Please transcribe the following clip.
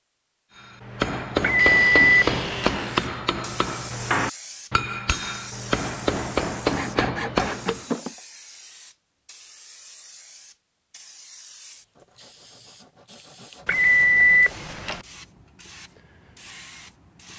(no speech)